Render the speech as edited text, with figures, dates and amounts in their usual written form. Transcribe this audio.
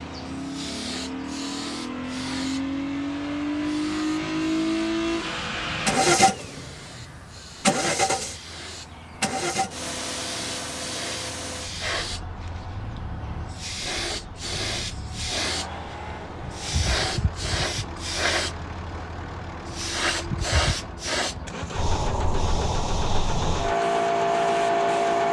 (no speech)